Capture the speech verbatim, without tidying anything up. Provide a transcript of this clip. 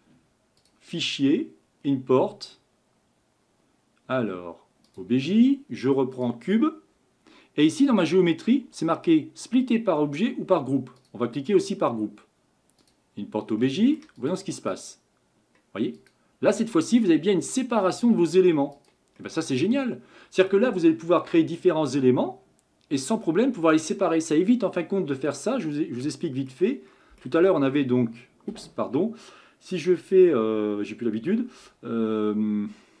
Fichier, import. Alors, O B J, je reprends cube. Et ici, dans ma géométrie, c'est marqué splitter par objet ou par groupe. On va cliquer aussi par groupe. Import O B J, voyons ce qui se passe. Vous voyez? Là, cette fois-ci, vous avez bien une séparation de vos éléments. Et bien ça, c'est génial. C'est-à-dire que là, vous allez pouvoir créer différents éléments et sans problème pouvoir les séparer. Ça évite en fin de compte de faire ça. Je vous, je vous explique vite fait. Tout à l'heure, on avait donc... Oups, pardon. Si je fais... Euh, j'ai plus l'habitude. Euh,